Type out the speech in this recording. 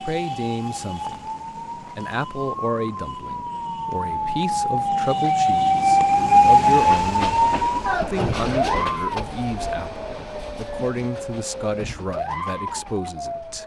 Pray dame something, an apple or a dumpling, or a piece of treble cheese of your own making, something on the order of Eve's apple, according to the Scottish rhyme that exposes it.